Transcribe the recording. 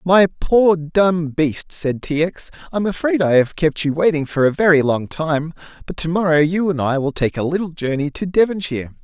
"My poor dumb beast," said TX, "I'm afraid I have kept you waiting for a very long time, but tomorrow you and I will take a little journey to Devonshire.